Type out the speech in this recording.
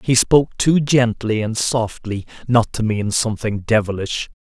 He spoke too gently and softly not to mean something devilish.